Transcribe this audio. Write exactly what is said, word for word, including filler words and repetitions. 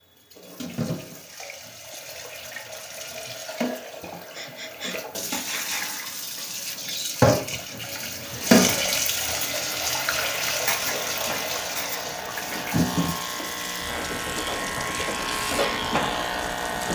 (no speech)